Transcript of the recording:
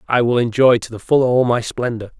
I will enjoy to the full all my splendor.